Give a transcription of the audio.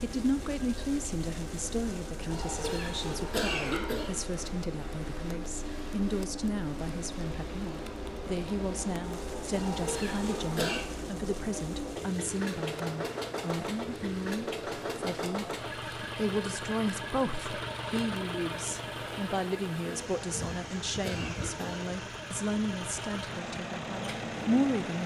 It did not greatly please him to have the story of the Countess's relations with Dudley, as first hinted at by the police, endorsed now by his friend Papillon. There he was now, standing just behind the General, and for the present, unseen by him. Henry, said he, they will destroy us both. He who lives, and by living he has brought dishonour and shame on his family. His loneliness stabbed her to her heart, more even